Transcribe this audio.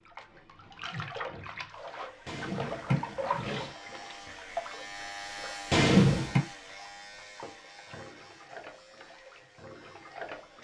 (no speech)